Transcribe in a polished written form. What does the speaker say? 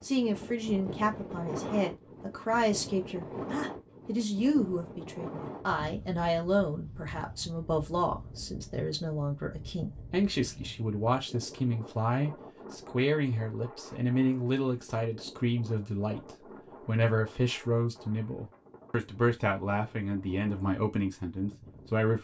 Seeing a Phrygian cap upon his head, a cry escaped her. "Ah! It is you who have betrayed me." "I, and I alone, perhaps, am above law, since there is no longer a king." Anxiously she would watch the skimming fly, squaring her lips and emitting little excited screams of delight whenever a fish rose to nibble. To burst out laughing at the end of my opening sentence, so I